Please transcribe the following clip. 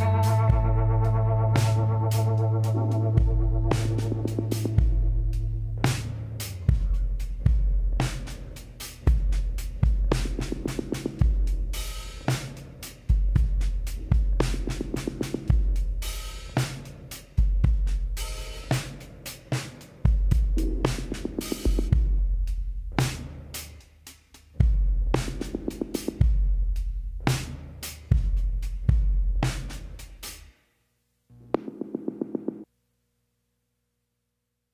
(no speech)